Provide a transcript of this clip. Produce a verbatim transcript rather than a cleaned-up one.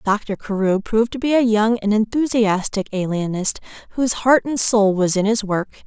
Doctor Carew proved to be a young and enthusiastic alienist whose heart and soul was in his work.